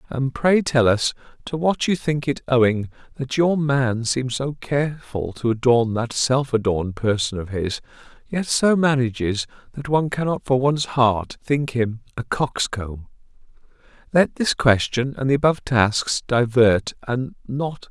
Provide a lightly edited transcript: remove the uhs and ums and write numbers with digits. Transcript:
and pray tell us to what you think it owing that your man seems so careful to adorn that self-adorned person of his, yet so manages that one cannot for one's heart think him a coxcomb. Let this question and the above tasks divert and not